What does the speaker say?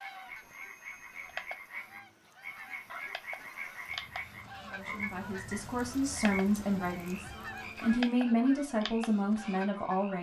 By his discourses, sermons, and writings, and he made many disciples amongst men of all ranks.